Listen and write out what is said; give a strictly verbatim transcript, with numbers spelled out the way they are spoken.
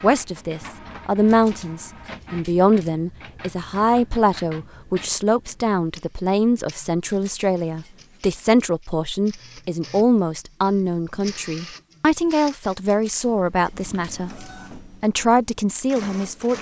West of this are the mountains, and beyond them is a high plateau which slopes down to the plains of Central Australia. This central portion is an almost unknown country. Nightingale felt very sore about this matter, and tried to conceal her misfortune.